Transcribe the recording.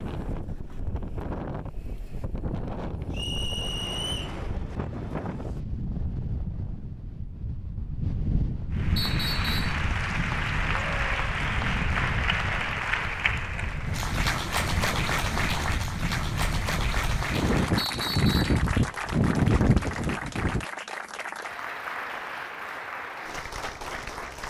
(no speech)